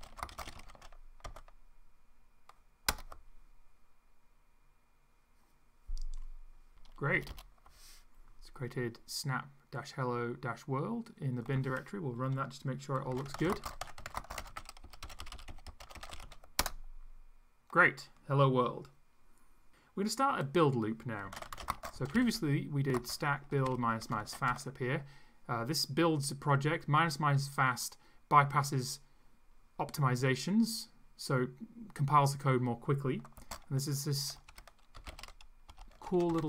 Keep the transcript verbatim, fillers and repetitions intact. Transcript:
Great. It's created snap-hello-world in the bin directory. We'll run that just to make sure it all looks good. Great. Hello world. We're going to start a build loop now. So previously we did stack build minus minus fast up here. Uh, this builds a project. Minus minus fast bypasses optimizations, so it compiles the code more quickly. And this is this cool little